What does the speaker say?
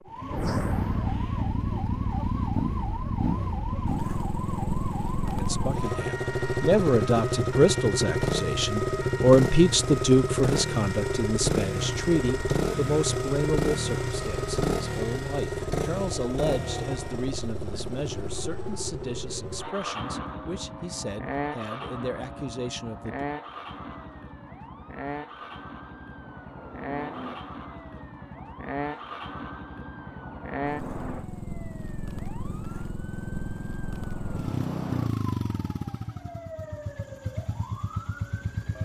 Buckingham never adopted Bristol's accusation or impeached the Duke for his conduct in the Spanish treaty, the most blamable circumstance in his whole life. Charles alleged as the reason of this measure certain seditious expressions, which he said had, in their accusation of the Duke,